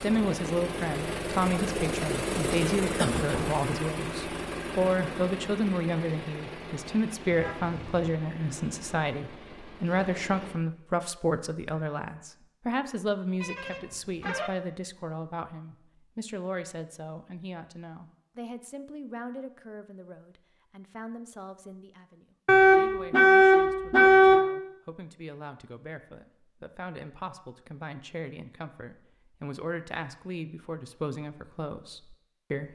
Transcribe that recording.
Demi was his little friend, Tommy his patron, and Daisy the comforter of all his woes. For, though the children were younger than he, his timid spirit found pleasure in their innocent society, and rather shrunk from the rough sports of the elder lads. Perhaps his love of music kept it sweet in spite of the discord all about him. Mr. Lorry said so, and he ought to know. They had simply rounded a curve in the road, and found themselves in the avenue. They gave away her shoes to a child, hoping to be allowed to go barefoot, but found it impossible to combine charity and comfort, and was ordered to ask leave before disposing of her clothes. Here,